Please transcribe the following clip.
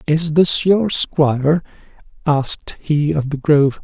"Is this your squire?" asked he of the Grove.